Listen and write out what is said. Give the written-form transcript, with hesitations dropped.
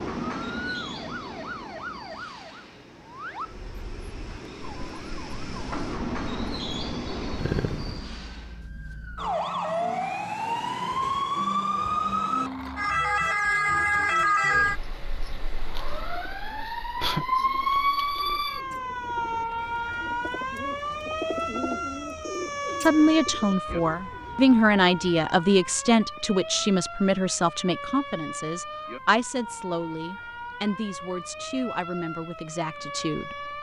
Suddenly atoned for, giving her an idea of the extent to which she must permit herself to make confidences, I said slowly, and these words too I remember with exactitude,